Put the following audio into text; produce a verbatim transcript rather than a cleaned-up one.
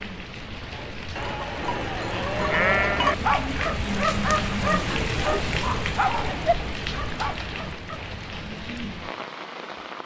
(no speech)